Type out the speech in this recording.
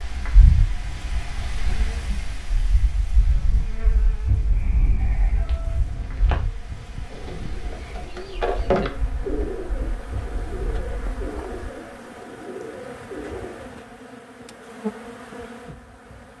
(no speech)